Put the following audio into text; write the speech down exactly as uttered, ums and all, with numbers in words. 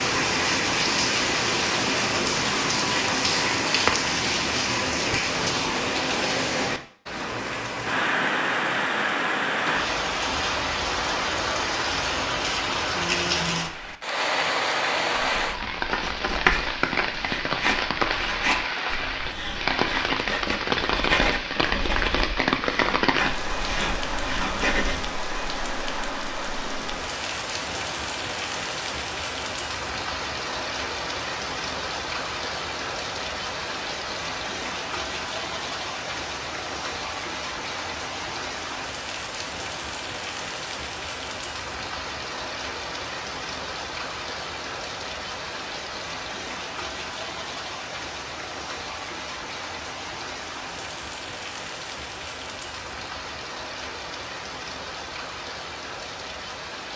(no speech)